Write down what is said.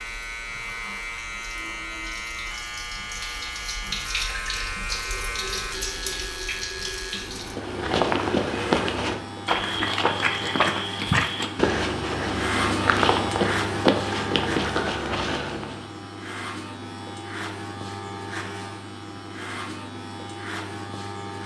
(no speech)